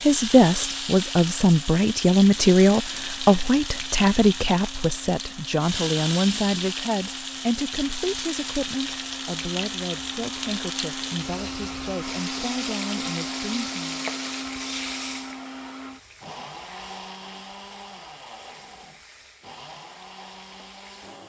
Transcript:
His vest was of some bright yellow material, a white taffety cap was set jauntily on one side of his head, and to complete his equipment, a blood-red silk handkerchief enveloped his throat and fell down in his dainty neck.